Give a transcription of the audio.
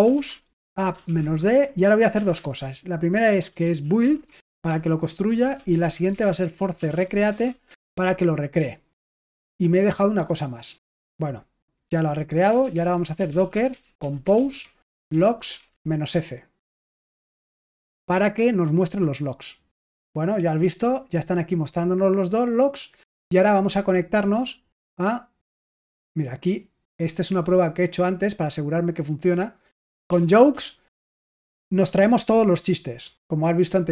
mouse up -D, y ahora voy a hacer dos cosas. La primera es que es build para que lo construya, y la siguiente va a ser force recreate para que lo recree. Y me he dejado una cosa más. Bueno, ya lo ha recreado, y ahora vamos a hacer docker compose logs -F para que nos muestren los logs. Bueno, ya has visto, ya están aquí mostrándonos los dos logs, y ahora vamos a conectarnos a... Mira, aquí, esta es una prueba que he hecho antes para asegurarme que funciona. Con jokes nos traemos todos los chistes, como has visto antes.